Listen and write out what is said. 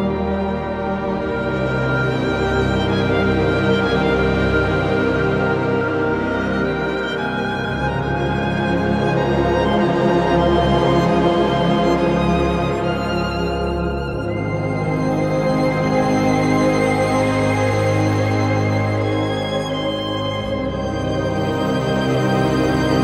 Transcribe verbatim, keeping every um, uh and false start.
(no speech)